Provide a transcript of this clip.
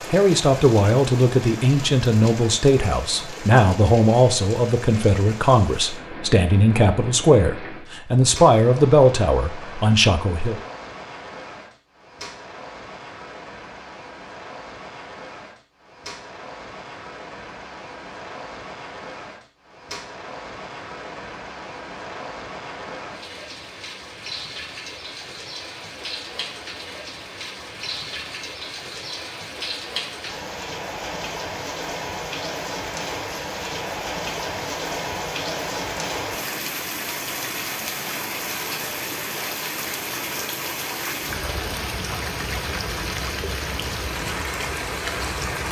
Harry stopped a while to look at the ancient and noble State House, now the home also of the Confederate Congress, standing in Capitol Square, and the spire of the bell tower on Shockoe Hill.